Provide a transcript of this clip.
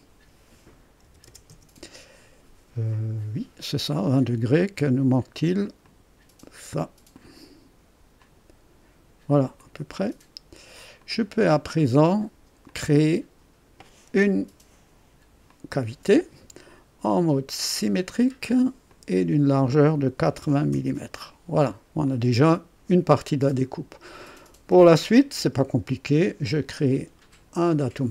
Oui, c'est ça, 20 degrés. Que nous manque-t-il? Ça. Voilà, à peu près. Je peux à présent créer une cavité en mode symétrique et d'une largeur de 80 mm. Voilà, on a déjà une partie de la découpe. Pour la suite, c'est pas compliqué, je crée un datum